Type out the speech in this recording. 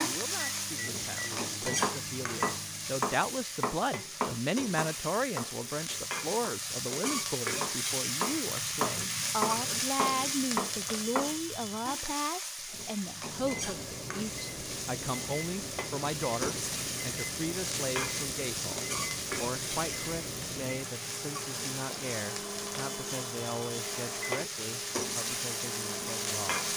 will not keep the town, says Ophelia, though doubtless the blood of many Manatorians will drench the floors of the women's quarters before you are slain. Our flag means the glory of our past and the hope of the future. I come only for my daughter and to free the slaves from Gaethal. Or it's quite correct to say that the princes do not err, not because they always judge correctly, but because they do not judge wrong.